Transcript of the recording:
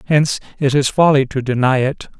Hence, it is folly to deny it.